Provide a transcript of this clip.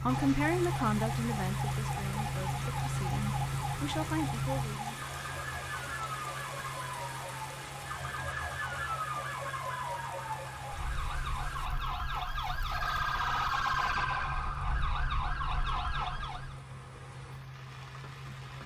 On comparing the conduct and events of this dream with those of the preceding, we shall find equal reason.